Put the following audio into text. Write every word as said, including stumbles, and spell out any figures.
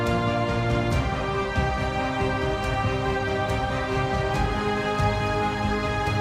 (no speech)